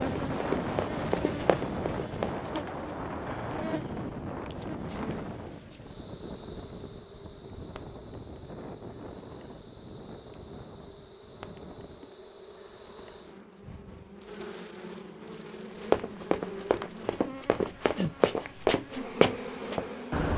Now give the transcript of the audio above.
(no speech)